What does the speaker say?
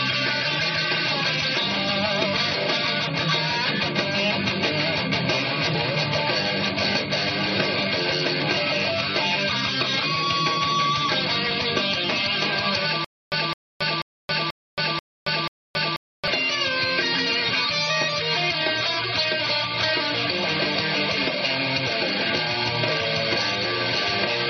(no speech)